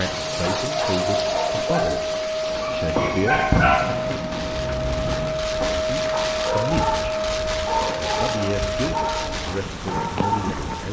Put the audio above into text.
Those included the bubble, Shakespeare, the Midge, W.F. Gilbert, directed for Millie